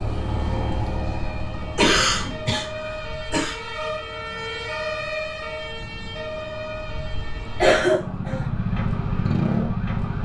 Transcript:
(no speech)